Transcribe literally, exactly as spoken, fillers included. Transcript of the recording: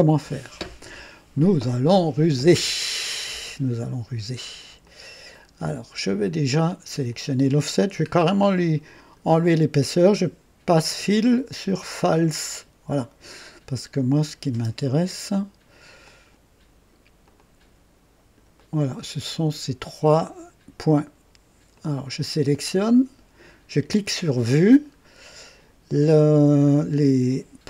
Comment faire? Nous allons ruser. Nous allons ruser. Alors, je vais déjà sélectionner l'offset. Je vais carrément lui enlever l'épaisseur. Je passe fil sur false. Voilà. Parce que moi, ce qui m'intéresse, voilà, ce sont ces trois points. Alors, je sélectionne. Je clique sur vue. Le, les